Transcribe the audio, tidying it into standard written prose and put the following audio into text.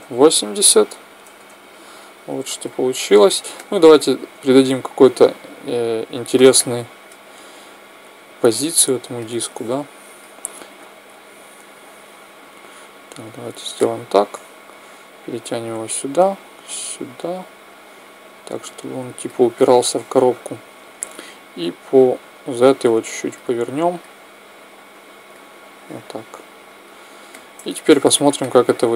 80. Вот что получилось. Ну давайте придадим какой-то интересный позицию этому диску, да. Так, давайте сделаем так. Перетянем его сюда, сюда. Так, чтобы он типа упирался в коробку. И по Z его чуть-чуть повернем. Вот так. И теперь посмотрим, как это выглядит.